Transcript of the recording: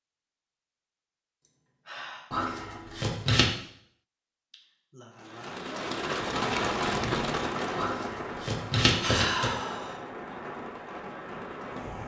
Love you.